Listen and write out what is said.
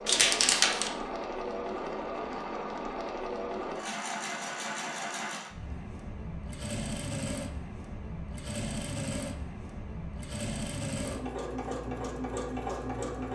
(no speech)